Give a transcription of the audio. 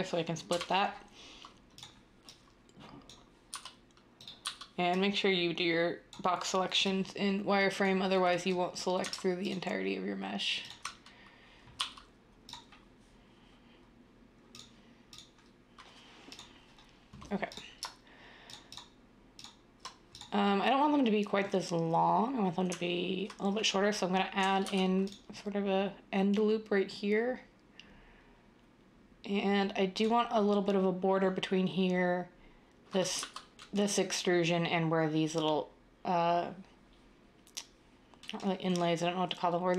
So I can split that. And make sure you do your box selections in wireframe, otherwise you won't select through the entirety of your mesh. Okay. I don't want them to be quite this long. I want them to be a little bit shorter, so I'm going to add in sort of a end loop right here. And I do want a little bit of a border between here, this extrusion, and where these little not really inlays, I don't know what to call them, where